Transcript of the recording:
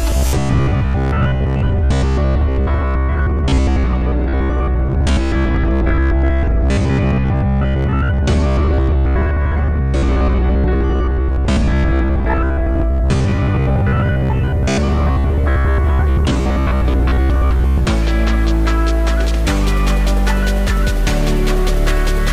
(no speech)